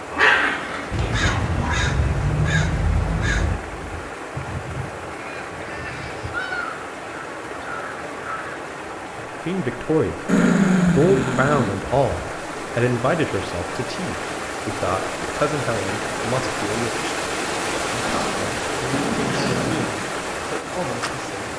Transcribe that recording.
Queen Victoria, gold crown and all, had invited herself to tea. He thought Cousin Helen must be a witch. But almost the same